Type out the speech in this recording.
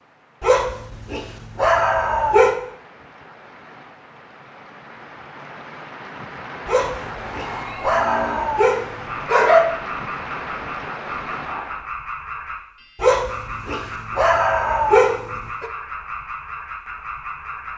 (no speech)